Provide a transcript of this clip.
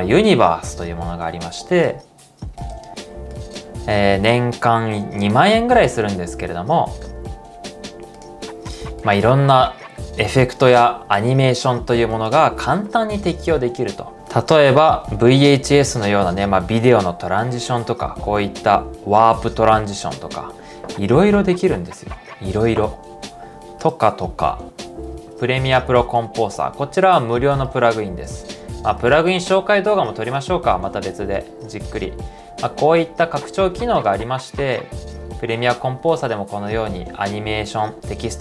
ユニバースというものがありまして、年間2万円ぐらいするんですけれども、いろんなエフェクトやアニメーションというものが簡単に適用できると。例えば VHS のようなね、ビデオのトランジションとか、こういったワープトランジションとか、いろいろできるんですよ。いろいろ。とか、プレミアプロコンポーサー。こちらは無料のプラグインです。プラグイン紹介動画も撮りましょうか。また別でじっくり。こういった拡張機能がありまして、プレミアコンポーサーでもこのようにアニメーション、テキスト